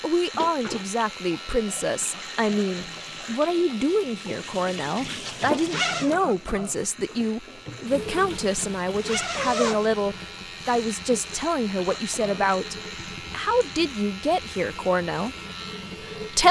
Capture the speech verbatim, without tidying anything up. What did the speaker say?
We aren't exactly Princess. I mean, what are you doing here, Coronel? I didn't know, Princess, that you... The Countess and I were just having a little... I was just telling her what you said about... How did you get here, Coronel?